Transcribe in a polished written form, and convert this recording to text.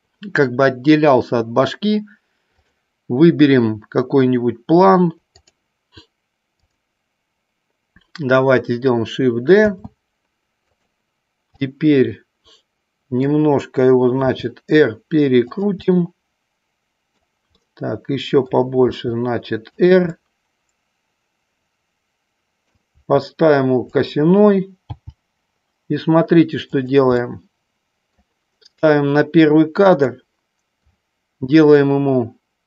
как бы отделялся от башки. Выберем какой-нибудь план. Давайте сделаем Shift-D. Теперь немножко его, значит, R перекрутим. Так, еще побольше, значит, R. Поставим его косиной. И смотрите, что делаем. Ставим на первый кадр. Делаем ему